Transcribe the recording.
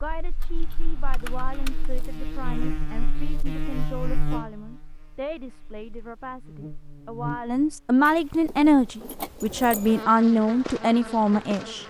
Guided chiefly by the violent spirit of the Primate and free from the control of Parliament, they displayed a rapacity, a violence, a malignant energy which had been unknown to any former age.